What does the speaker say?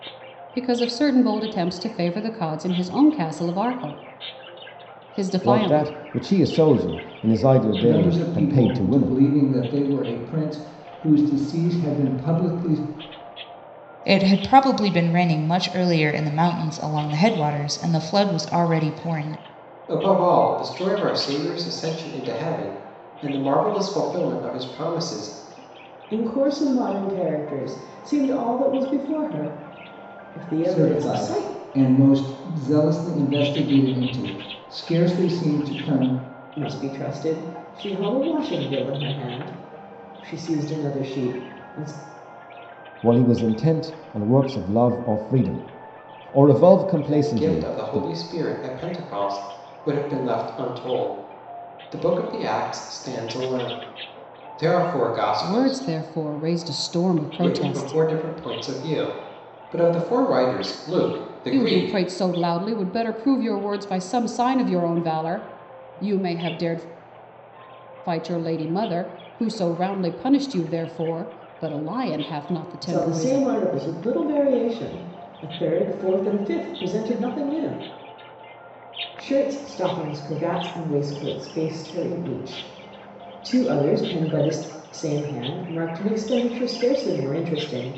because of certain bold attempts to favor the gods in his own castle of Arkle. His defilement, like that which he, a soldier, in his idle days, had paid to women. Believing that they were a prince whose decease had been publicly... It had probably been raining much earlier in the mountains along the headwaters, and the flood was already pouring. Above all, the story of our Savior's ascension into heaven, and the marvelous fulfillment of his promises, in coarse and modern characters, seemed all that was before her. If the evidence of sight and most zealously investigated into scarcely seemed to come, must be trusted. She held a washing bill in her hand. She seized another sheet, while he was intent on works of love or freedom, or revolved complacently. The gift of the Holy Spirit at Pentecost would have been left untold. The book of the Acts stands alone. There are 4 Gospels. Words, therefore, raised a storm of protest. Written from 4 different points of view. But of the 4 writers, Luke, the Greek... You who prate so loudly would better prove your words by some sign of your own valor. You may have dared fight your lady mother, who so roundly punished you therefor, but a lion hath not the temper. So the same articles with little variation. The 3rd, 4th, and 5th presented nothing new. Shirts, stockings, cravats, and waistcoats faced her in each. 2 others, penned by the same hand, marked an expenditure scarcely more interesting,